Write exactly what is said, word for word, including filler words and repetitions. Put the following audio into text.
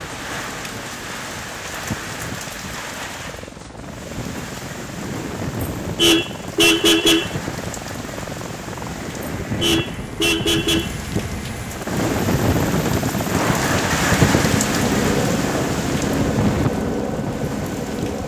(no speech)